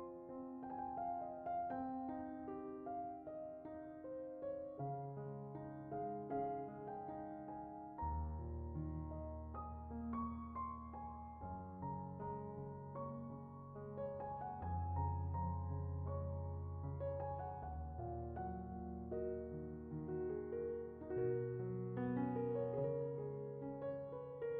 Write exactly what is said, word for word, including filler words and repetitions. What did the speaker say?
(no speech)